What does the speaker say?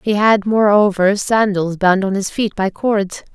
He had, moreover, sandals bound on his feet by cords.